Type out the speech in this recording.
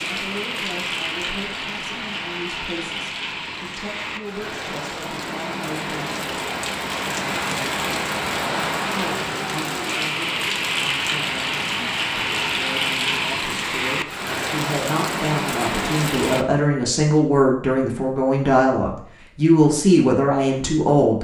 Uttering a single word during the foregoing dialogue. You will see whether I am too old